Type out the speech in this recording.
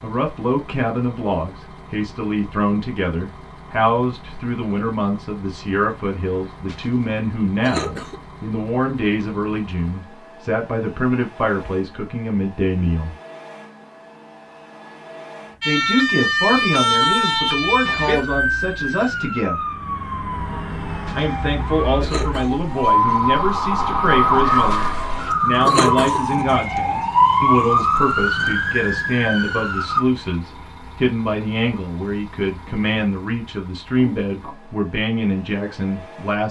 A rough low cabin of logs, hastily thrown together, housed through the winter months of the Sierra foothills the two men who now, in the warm days of early June, sat by the primitive fireplace cooking a midday meal. They do give far beyond their means, but the Lord calls on such as us to give. I am thankful also for my little boy who never ceased to pray for his mother. Now my life is in God's hands. He whittles purpose to get a stand above the sluices, hidden by the angle where he could command the reach of the stream bed where Banyan and Jackson last